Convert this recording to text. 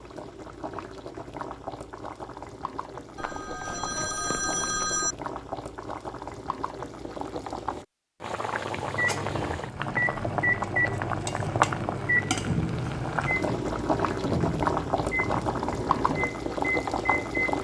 (no speech)